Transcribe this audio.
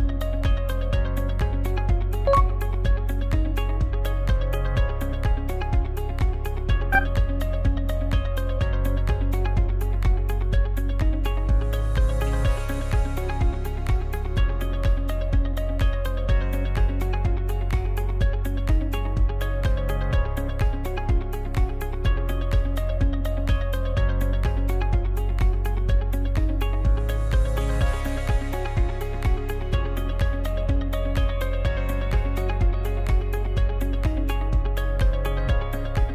(no speech)